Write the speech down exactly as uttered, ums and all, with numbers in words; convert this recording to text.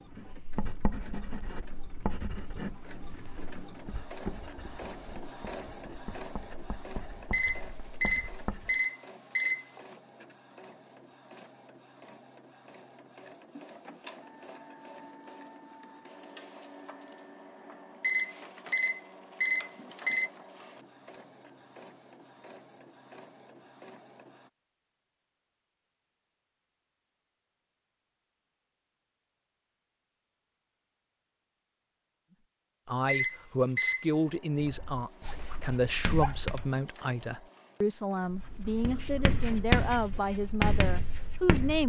I, who am skilled in these arts, can the shrubs of Mount Ida, Jerusalem, being a citizen thereof by his mother, whose name